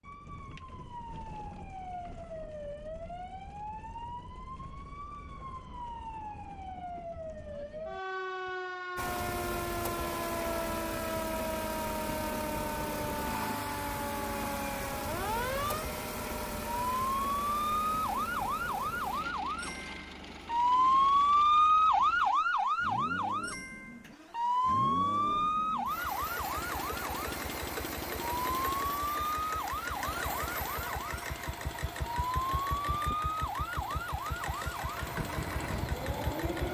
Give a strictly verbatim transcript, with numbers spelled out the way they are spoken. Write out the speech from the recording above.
(no speech)